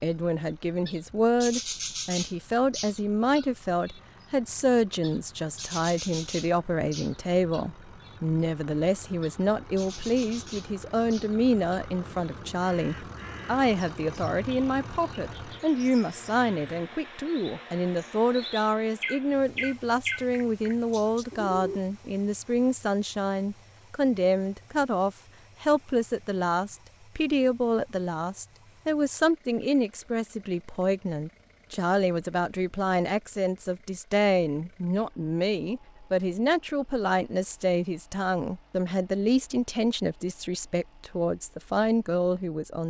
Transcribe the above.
Edwin had given his word, and he felt as he might have felt had surgeons just tied him to the operating table. Nevertheless, he was not ill pleased with his own demeanour in front of Charlie. "I have the authority in my pocket, and you must sign it, and quick too!" And in the thought of Darius ignorantly blustering within the walled garden in the spring sunshine, condemned, cut off, helpless at the last, pitiable at the last, there was something inexpressibly poignant. Charlie was about to reply in accents of disdain, "Not me!" but his natural politeness stayed his tongue. Had the least intention of disrespect towards the fine girl who was on